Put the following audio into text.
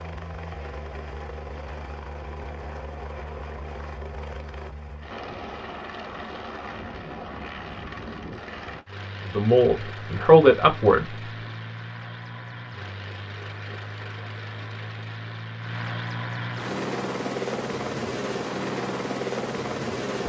The mold and hurled it upward.